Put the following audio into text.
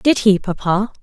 Did he, Papa?